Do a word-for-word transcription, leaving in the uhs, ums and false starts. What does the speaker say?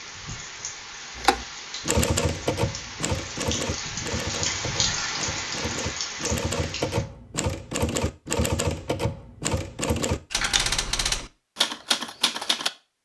(no speech)